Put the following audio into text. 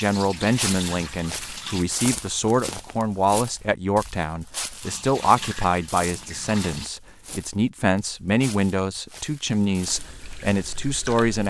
General Benjamin Lincoln, who received the Sword of Cornwallis at Yorktown, is still occupied by his descendants. Its neat fence, many windows, 2 chimneys, and its 2 stories and